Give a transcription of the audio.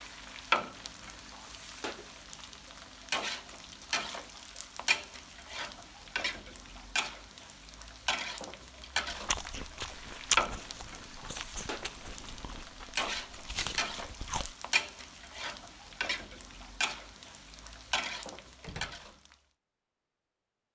(no speech)